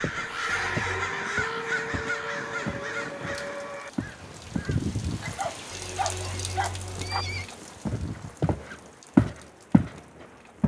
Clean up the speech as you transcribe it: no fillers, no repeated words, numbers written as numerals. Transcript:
(no speech)